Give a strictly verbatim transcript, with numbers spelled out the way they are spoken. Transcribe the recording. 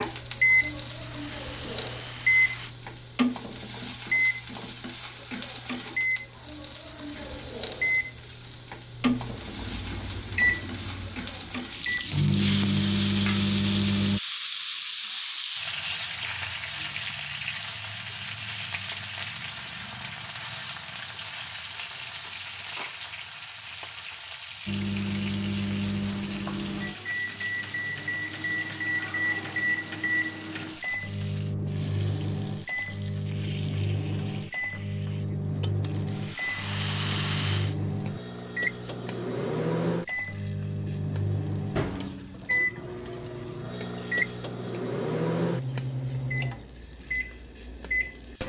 (no speech)